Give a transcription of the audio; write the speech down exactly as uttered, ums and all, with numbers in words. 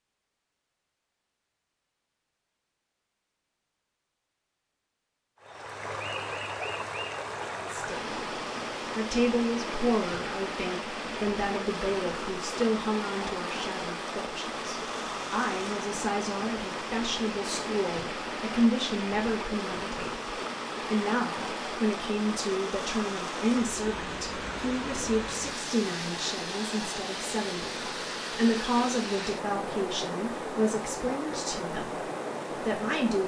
Our table was poorer, I think, than that of the bailiff, who still hung on to our shattered fortunes. I was a sizar at a fashionable school, a condition never premeditated. And now, when it came to the turn of any servant, he received sixty-nine shillings instead of seventy, and the cause of the defalcation was explained to them, that my duty